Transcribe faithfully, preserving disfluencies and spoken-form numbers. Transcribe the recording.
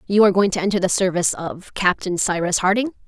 You are going to enter the service of Captain Cyrus Harding?